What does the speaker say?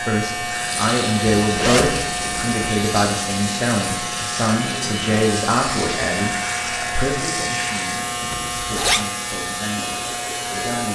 First, I and Jay were both indicated by the same spelling. Son, so Jay was afterward added, previously.